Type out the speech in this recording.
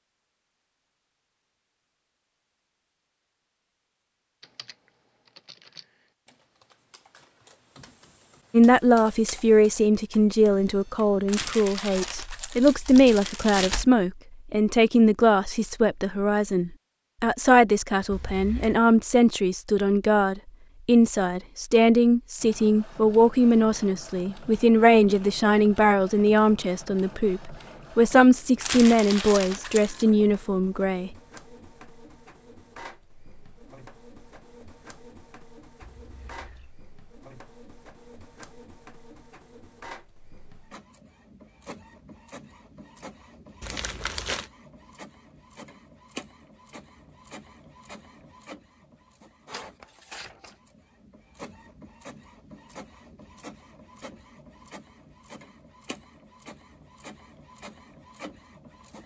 In that laugh his fury seemed to congeal into a cold and cruel hate. "It looks to me like a cloud of smoke," and taking the glass he swept the horizon. Outside this cattle pen an armed sentry stood on guard. Inside, standing, sitting, or walking monotonously, within range of the shining barrels and the arm chest on the poop, were some 60 men and boys dressed in uniform grey.